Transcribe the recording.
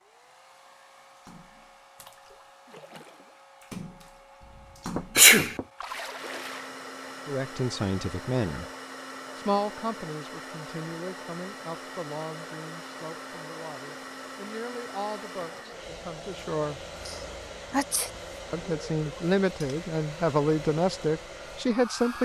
Correct and scientific manner. Small companies were continually coming up the long green slope from the water, and nearly all the boats had come to shore. What? That seemed limited and heavily domestic. She had simply